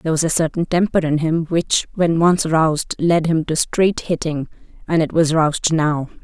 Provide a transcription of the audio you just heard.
There was a certain temper in him which, when once roused, led him to straight hitting, and it was roused now.